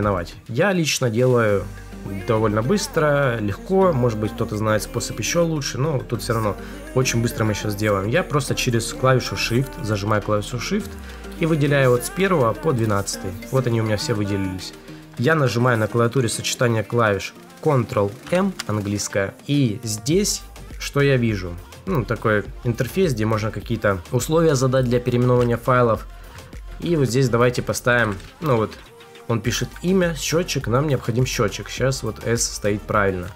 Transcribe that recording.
именовать. Я лично делаю довольно быстро, легко, может быть кто-то знает способ еще лучше, но тут все равно очень быстро мы сейчас сделаем. Я просто через клавишу Shift, зажимаю клавишу Shift и выделяю вот с 1 по 12. Вот они у меня все выделились. Я нажимаю на клавиатуре сочетание клавиш Ctrl-M, английская, и здесь что я вижу? Ну, такой интерфейс, где можно какие-то условия задать для переименования файлов. И вот здесь давайте поставим, ну вот, он пишет имя, счетчик, нам необходим счетчик. Сейчас вот S стоит правильно.